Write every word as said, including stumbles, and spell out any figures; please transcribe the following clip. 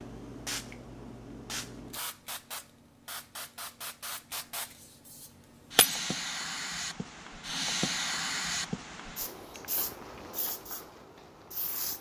(no speech)